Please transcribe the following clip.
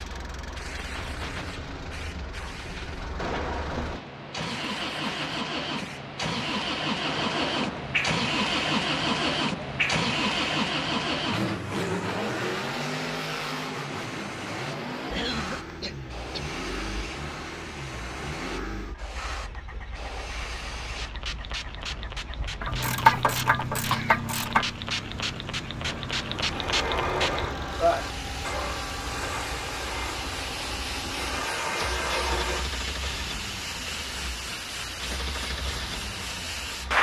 (no speech)